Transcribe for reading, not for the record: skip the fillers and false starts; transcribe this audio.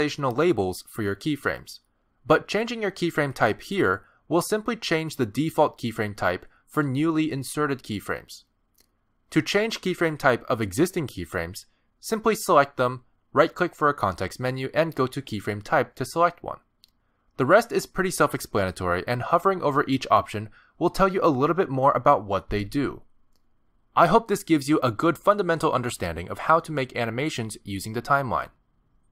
organizational labels for your keyframes. But changing your keyframe type here will simply change the default keyframe type for newly inserted keyframes. To change keyframe type of existing keyframes, simply select them, right-click for a context menu, and go to keyframe type to select one. The rest is pretty self-explanatory, and hovering over each option will tell you a little bit more about what they do. I hope this gives you a good fundamental understanding of how to make animations using the timeline.